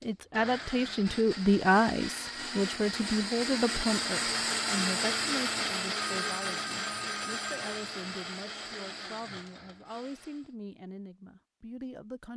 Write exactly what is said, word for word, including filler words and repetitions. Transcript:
its adaptation to the eyes, which were to behold it upon Earth. In his explanation of this phraseology, Mister Ellison did much towards solving what has always seemed to me an enigma: beauty of the country.